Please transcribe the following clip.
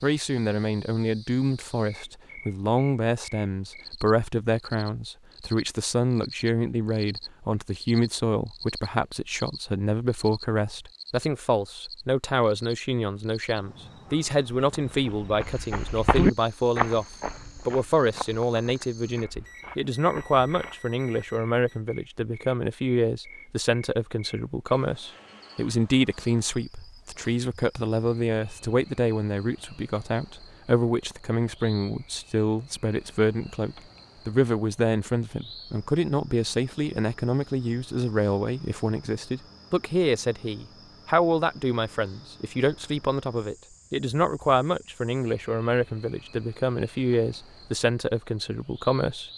Very soon there remained only a doomed forest, with long bare stems, bereft of their crowns, through which the sun luxuriantly rayed onto the humid soil which perhaps its shots had never before caressed. Nothing false, no towers, no chignons, no shams. These heads were not enfeebled by cuttings, nor thinned by fallings off, but were forests in all their native virginity. It does not require much for an English or American village to become in a few years the centre of considerable commerce. It was indeed a clean sweep. The trees were cut to the level of the earth to wait the day when their roots would be got out, over which the coming spring would still spread its verdant cloak. The river was there in front of him, and could it not be as safely and economically used as a railway, if one existed? "Look here," said he, "how will that do, my friends, if you don't sleep on the top of it?" It does not require much for an English or American village to become in a few years the centre of considerable commerce.